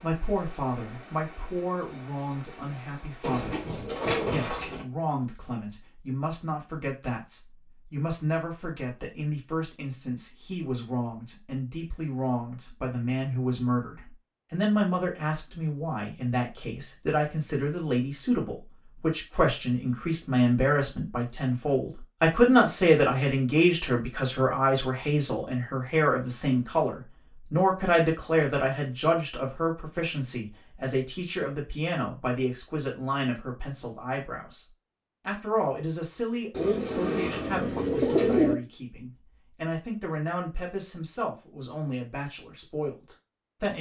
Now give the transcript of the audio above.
My poor father, my poor, wronged, unhappy father! Yes, wronged, Clement, you must not forget that. You must never forget that in the first instance he was wronged, and deeply wronged, by the man who was murdered. And then my mother asked me why, in that case, did I consider the lady suitable, which question increased my embarrassment by tenfold. I could not say that I had engaged her because her eyes were hazel and her hair of the same color, nor could I declare that I had judged of her proficiency as a teacher of the piano by the exquisite line of her penciled eyebrows. After all, it is a silly, old fogyish habit, this diary-keeping, and I think the renowned Pepys himself was only a bachelor spoiled.